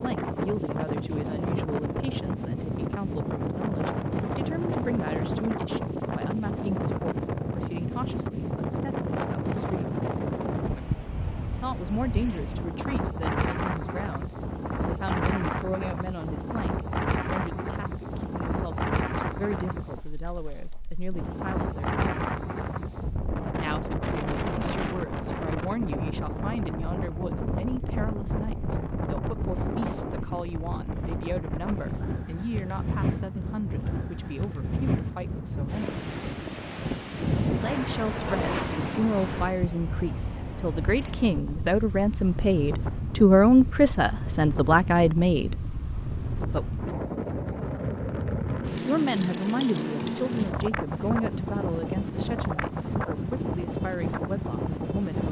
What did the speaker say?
length, yielding rather to his unusual impatience than taking counsel from his knowledge, he determined to bring matters to an issue by unmasking his horse and proceeding cautiously but steadily up the stream. He saw it was more dangerous to retreat than maintain his ground, and they found his enemy throwing out men on his flank, which rendered the task of keeping themselves composed very difficult to the Delawares, as nearly to silence their fire. "Now," said Curdie, "cease your words, for I warn you ye shall find in yonder woods many perilous knights. They'll put forth beasts to call you on, but they be out of number, and ye are not past 700, which be over few to fight with so many. Plagues shall spread, and funeral fires increase, till the great king, without a ransom paid, to her own Crissa sends the black-eyed maid. But your men have reminded me of the children of Jacob going out to battle against the Shechemites, for wickedly aspiring to wedlock with a woman